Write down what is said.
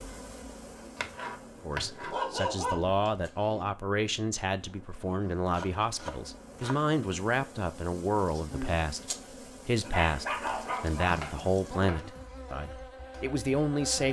Of course, such is the law that all operations had to be performed in lobby hospitals. His mind was wrapped up in a whirl of the past. His past, and that of the whole planet. But it was the only safe